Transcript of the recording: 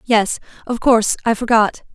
Yes, of course, I forgot.